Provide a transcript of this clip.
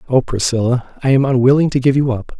Oh, Priscilla, I am unwilling to give you up.